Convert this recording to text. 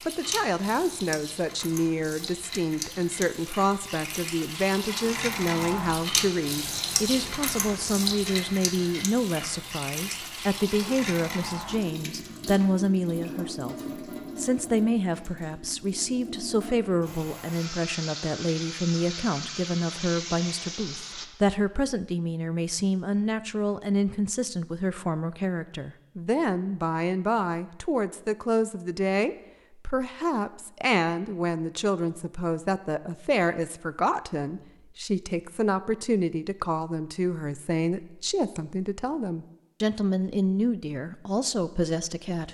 But the child has no such near, distinct, and certain prospect of the advantages of knowing how to read. It is possible some readers may be no less surprised at the behavior of Mrs. James than was Amelia herself, since they may have perhaps received so favorable an impression of that lady from the account given of her by Mr. Booth, that her present demeanor may seem unnatural and inconsistent with her former character. Then, by and by, towards the close of the day, perhaps, and when the children suppose that the affair is forgotten, she takes an opportunity to call them to her, saying that she has something to tell them. Gentleman in New Deer also possessed a cat